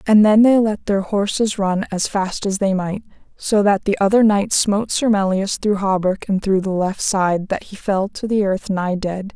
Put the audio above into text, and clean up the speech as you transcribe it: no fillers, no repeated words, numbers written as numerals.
And then they let their horses run as fast as they might, so that the other knight smote Sir Melias through hauberk and through the left side, that he fell to the earth nigh dead.